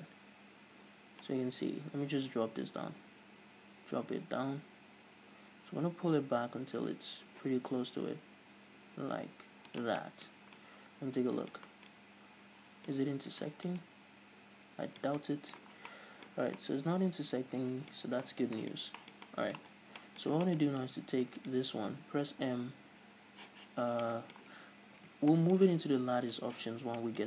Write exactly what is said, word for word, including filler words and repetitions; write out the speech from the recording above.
So you can see, let me just drop this down. Drop it down. So I'm going to pull it back until it's pretty close to it. Like that. Let me take a look. Is it intersecting? I doubt it. Alright, so it's not intersecting, so that's good news. Alright, so what I want to do now is to take this one, press M. Uh, we'll move it into the lattice options when we get